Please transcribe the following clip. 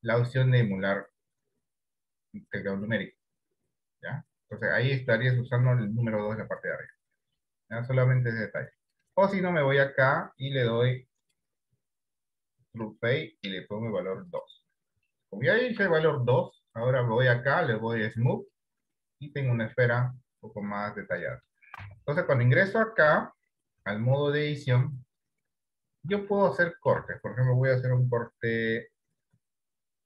la opción de emular teclado numérico. ¿Ya? Entonces ahí estarías usando el número 2 en la parte de arriba. ¿Ya? Solamente ese detalle. O si no, me voy acá y le doy true pay y le pongo el valor 2. Como ya hice el valor 2, ahora voy acá, le voy a smooth y tengo una esfera un poco más detallada. Entonces cuando ingreso acá al modo de edición, yo puedo hacer cortes. Por ejemplo, voy a hacer un corte